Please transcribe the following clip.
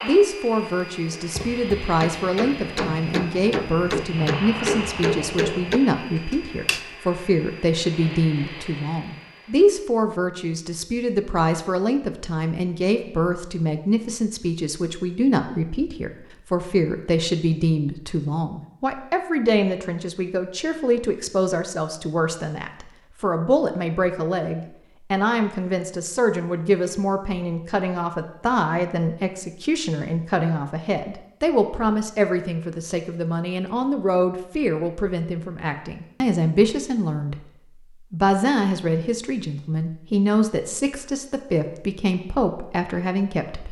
These 4 virtues disputed the prize for a length of time and gave birth to magnificent speeches which we do not repeat here, for fear they should be deemed too long. These 4 virtues disputed the prize for a length of time and gave birth to magnificent speeches which we do not repeat here, for fear they should be deemed too long. Why, every day in the trenches we go cheerfully to expose ourselves to worse than that. For a bullet may break a leg, and I am convinced a surgeon would give us more pain in cutting off a thigh than an executioner in cutting off a head. They will promise everything for the sake of the money, and on the road fear will prevent them from acting. I is ambitious and learned. Bazin has read history, gentlemen. He knows that Sixtus V became pope after having kept